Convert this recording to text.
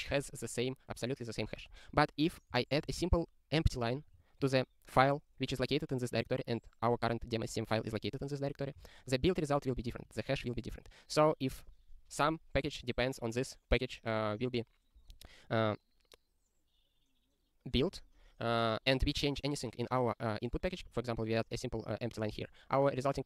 has the same, absolutely the same hash. But if I add a simple empty line to the file which is located in this directory, and our current demo.scm file is located in this directory, the build result will be different, the hash will be different. So if some package depends on this package will be built, and we change anything in our input package, for example, we add a simple empty line here, our resulting